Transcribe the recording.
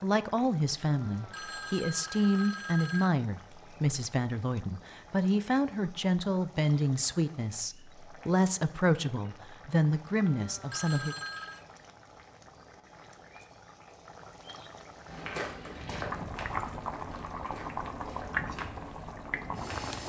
Like all his family, he esteemed and admired Mrs. van der Luyden, but he found her gentle, bending sweetness less approachable than the grimness of some of his...